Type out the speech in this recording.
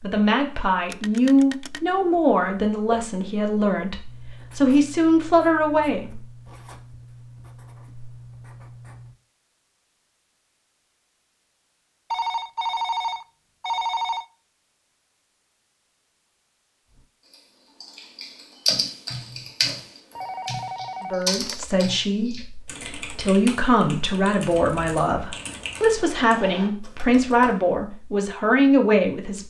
But the magpie knew no more than the lesson he had learned, so he soon fluttered away. "Bird," said she, "till you come to Ratibor, my love." This was happening. Prince Ratibor was hurrying away with his